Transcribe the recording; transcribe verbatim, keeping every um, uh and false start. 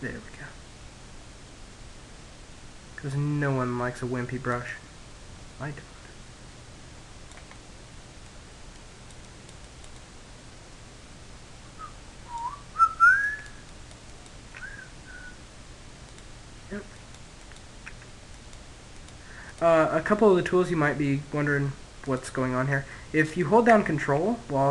There we go. Because no one likes a wimpy brush. I don't. Yep. Uh, a couple of the tools you might be wondering what's going on here. If you hold down Control while